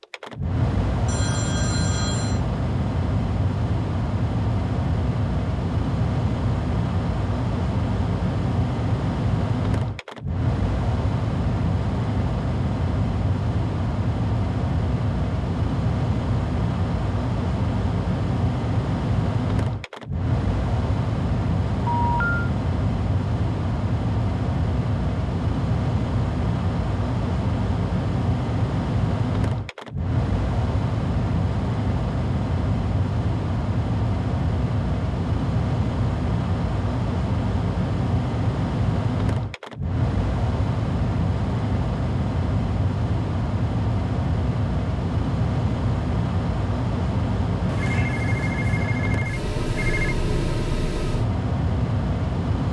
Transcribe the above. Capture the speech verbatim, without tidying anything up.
(no speech)